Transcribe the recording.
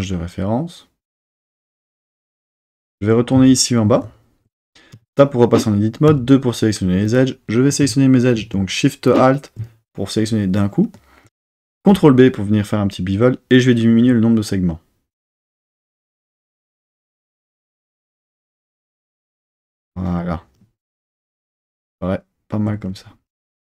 de référence. Je vais retourner ici en bas. Tab pour repasser en edit mode, 2 pour sélectionner les edges. Je vais sélectionner mes edges, donc Shift Alt pour sélectionner d'un coup. CTRL B pour venir faire un petit bevel, et je vais diminuer le nombre de segments. Voilà. Ouais, pas mal comme ça.